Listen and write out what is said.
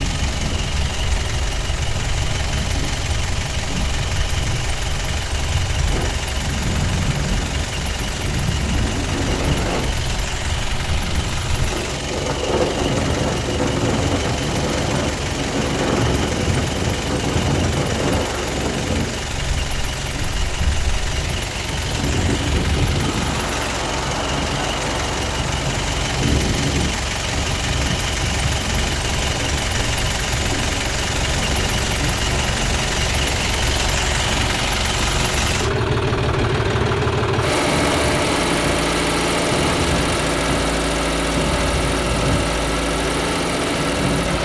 (no speech)